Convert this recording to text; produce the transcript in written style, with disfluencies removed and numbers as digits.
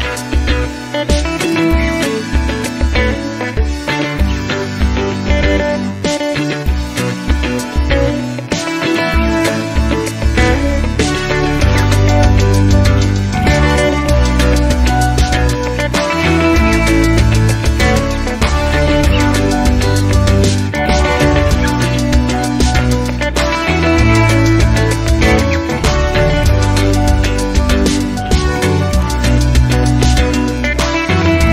(no speech)